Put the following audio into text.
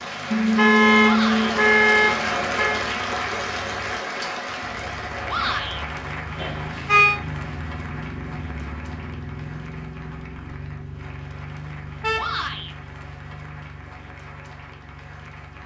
(no speech)